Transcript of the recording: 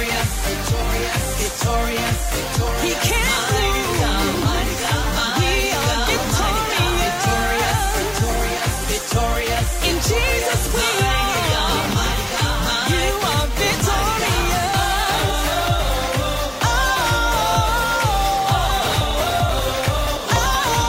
(no speech)